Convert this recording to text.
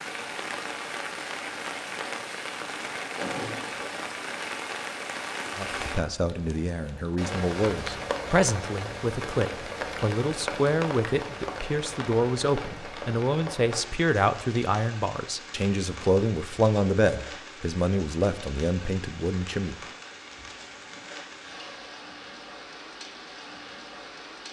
Pass out into the air in her reasonable words. Presently, with a click, a little square wicket that pierced the door was opened, and a woman's face peered out through the iron bars. Changes of clothing were flung on the bed. His money was left on the unpainted wooden chimney.